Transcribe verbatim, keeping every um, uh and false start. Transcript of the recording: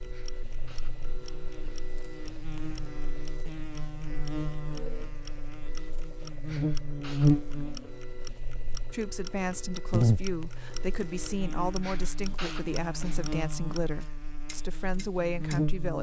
Troops advanced into close view, they could be seen all the more distinctly for the absence of dancing glitter. To friends away in country villages,